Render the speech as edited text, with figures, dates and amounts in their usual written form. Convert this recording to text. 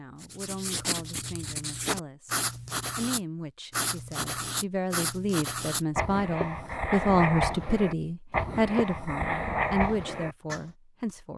now would only call the stranger Miss Ellis, a name which, she said, she verily believed that Miss Bydel, with all her stupidity, had hit upon, and which, therefore, henceforth,